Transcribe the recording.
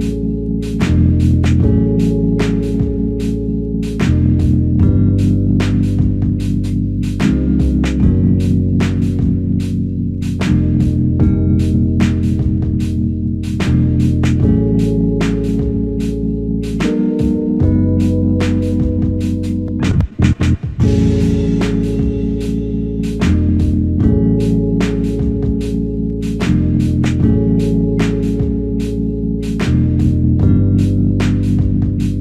(no speech)